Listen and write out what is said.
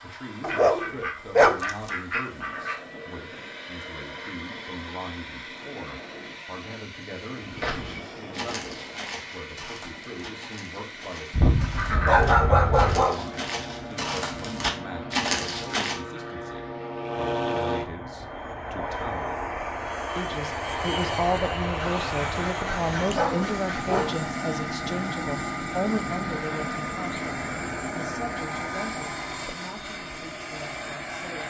The trees stripped of their nodding burdens, which, usually food from the long-eaten spoor, are gathered together into cases for the weather, where the pulpy fruit is soon worked by the tons into splendid mats of various consistency, from natives to tower. Ages, it was all but universal to look upon most indirect agents as exchangeable only under the written contract, as subject to rental, but not to receipt or excise sale.